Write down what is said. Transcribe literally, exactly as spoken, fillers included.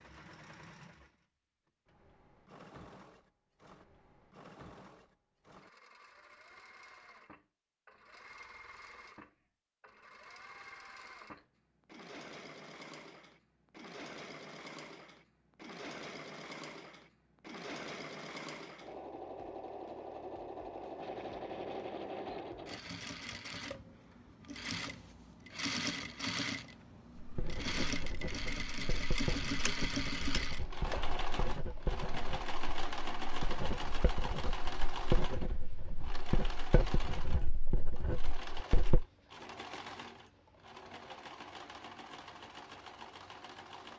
(no speech)